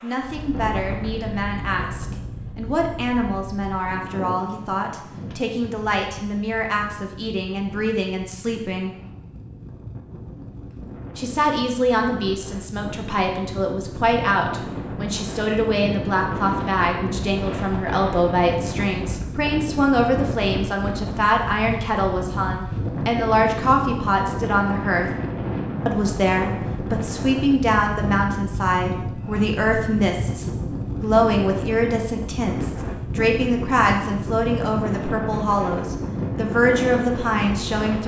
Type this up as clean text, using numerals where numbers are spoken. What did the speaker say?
Nothing better need a man ask. And what animals men are after all, he thought, taking delight in the mere acts of eating and breathing and sleeping. She sat easily on the beast and smoked her pipe until it was quite out, when she stowed it away in the black cloth bag which dangled from her elbow by its strings. Crane swung over the flames on which a fat iron kettle was hung, and the large coffee pot stood on the hearth. God was there, but sweeping down the mountainside were the earth mists, glowing with iridescent tints, draping the crags and floating over the purple hollows, the verdure of the pines showing through